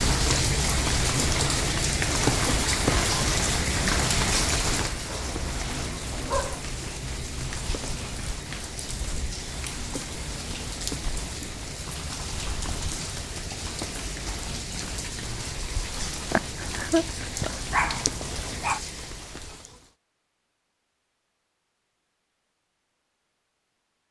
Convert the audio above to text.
(no speech)